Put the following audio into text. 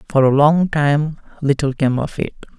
For a long time, little came of it.